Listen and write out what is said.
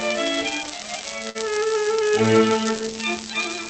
(no speech)